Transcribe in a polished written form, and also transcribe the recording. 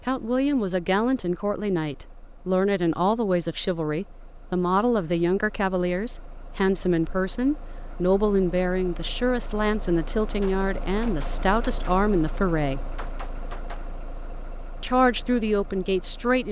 Count William was a gallant and courtly knight, learned in all the ways of chivalry, the model of the younger cavaliers, handsome in person, noble in bearing, the surest lance in the tilting yard, and the stoutest arm in the foray. Charged through the open gate straight